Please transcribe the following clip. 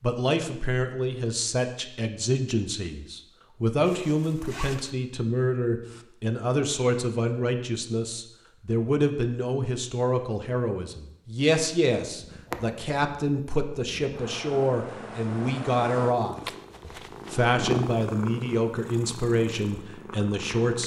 But life apparently has such exigencies. Without human propensity to murder and other sorts of unrighteousness, there would have been no historical heroism. Yes, the captain put the ship ashore and we got her off. Fashioned by the mediocre inspiration and the short